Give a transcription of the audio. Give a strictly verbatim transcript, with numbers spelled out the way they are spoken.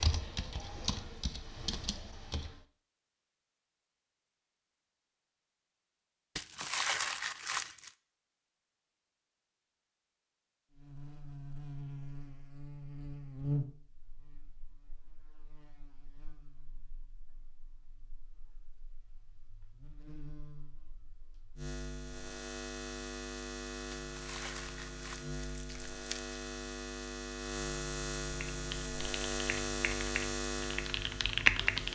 (no speech)